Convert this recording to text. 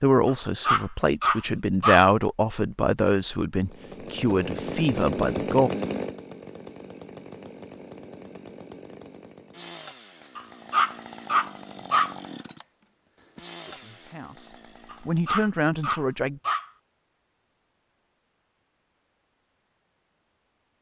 There were also silver plates which had been vowed or offered by those who had been cured of fever by the god. House, when he turned round and saw a